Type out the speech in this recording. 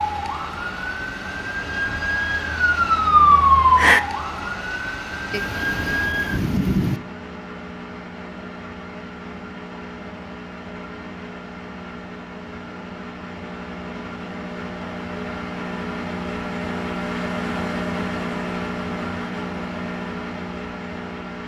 (no speech)